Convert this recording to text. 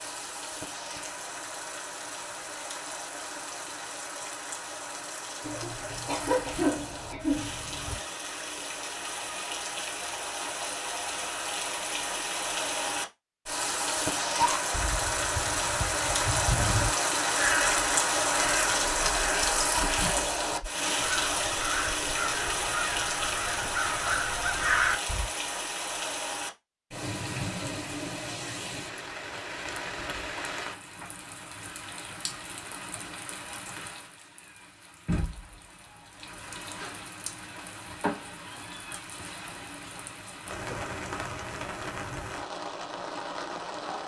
(no speech)